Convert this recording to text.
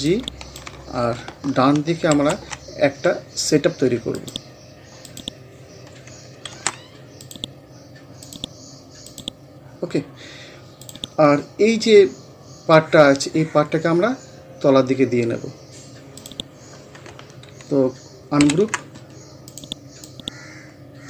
জি আর ডান দিকে আমরা একটা সেটআপ তৈরি করব। ওকে, আর এই যে পার্টটা আছে এই পার্টটাকে আমরা তলার দিকে দিয়ে নেব। তো আনগ্রুপ